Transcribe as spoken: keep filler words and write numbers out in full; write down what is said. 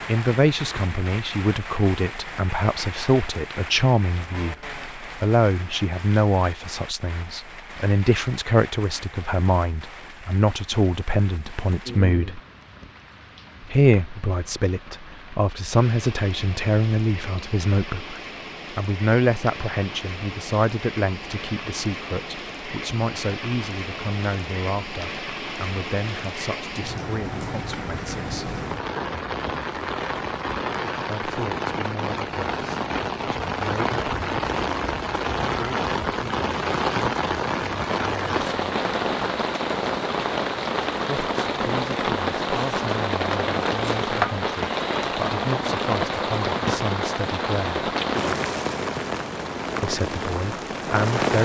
In vivacious company she would have called it, and perhaps have thought it, a charming view. Alone she had no eye for such things, an indifference characteristic of her mind, and not at all dependent upon its mood. "Here," replied Spilett, after some hesitation, tearing a leaf out of his notebook. And with no less apprehension he decided at length to keep the secret, which might so easily become known hereafter, and would then have such disagreeable consequences. Her thoughts were now at rest. She had made her plans, and all that was needed was to please passed now and then over the high open country, but did not suffice to combat the sun's steady glare. "Yes," said the boy, and, very